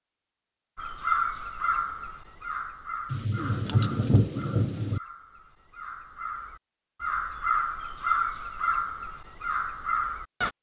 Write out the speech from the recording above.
(no speech)